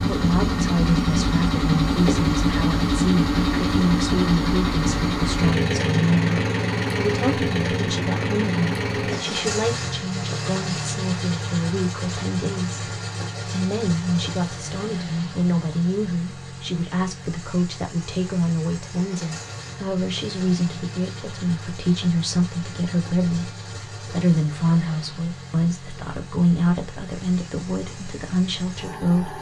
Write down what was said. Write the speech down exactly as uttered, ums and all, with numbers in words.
But why the tide of this rapidly increasing its power at sea, making extremely weakness with the strongest of men. For the talk of it when she got home again, that she should like the change of going to Snowfield for a week or ten days. And then, when she got to Stonytown, where nobody knew her, she would ask for the coach that would take her on the way to Windsor. However, she's a reason to be grateful to me for teaching her something to get her bread with. Better than farmhouse work was the thought of going out at the other end of the wood into the unsheltered road.